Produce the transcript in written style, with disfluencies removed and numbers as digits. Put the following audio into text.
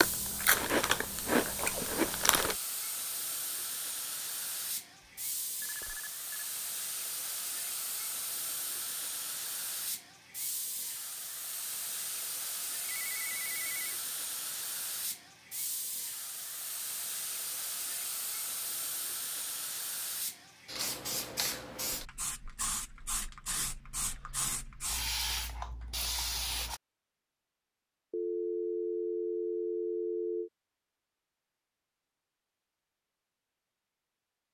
(no speech)